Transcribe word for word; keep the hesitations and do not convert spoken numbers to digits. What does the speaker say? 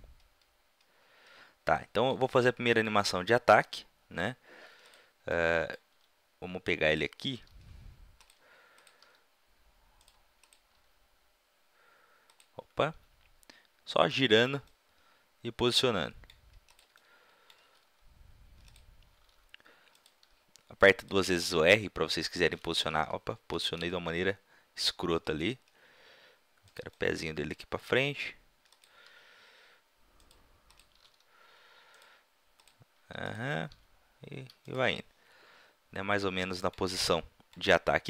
Tá, então eu vou fazer a primeira animação de ataque, né? Uh, vamos pegar ele aqui. Opa, só girando e posicionando. Aperta duas vezes o R para vocês quiserem posicionar. Opa, posicionei de uma maneira escrota ali. Quero o pezinho dele aqui para frente. Uhum. E, e vai indo. Né, mais ou menos na posição de ataque.